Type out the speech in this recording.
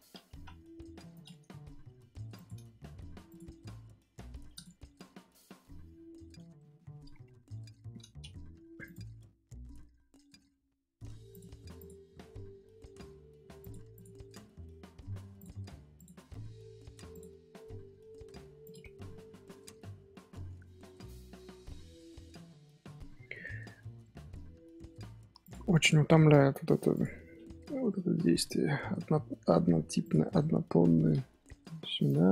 Очень утомляет вот это действие. Однотипное, однотонное. Сюда.